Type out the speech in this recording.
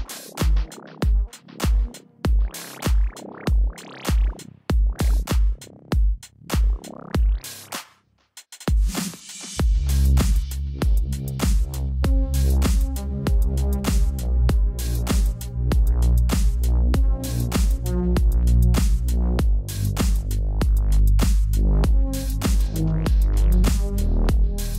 (no speech)